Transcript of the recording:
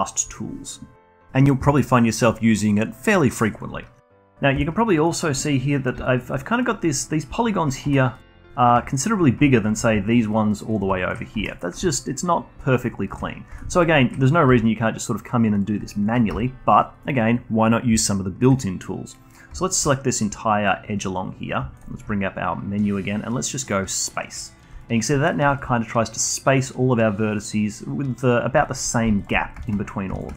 tools, and you'll probably find yourself using it fairly frequently. Now you can probably also see here that I've kind of got these polygons here are considerably bigger than say these ones all the way over here. That's just, it's not perfectly clean. So again, there's no reason you can't just sort of come in and do this manually, but again, why not use some of the built-in tools? So let's select this entire edge along here. Let's bring up our menu again and let's just go space. And you can see that now kind of tries to space all of our vertices with about the same gap in between all of them.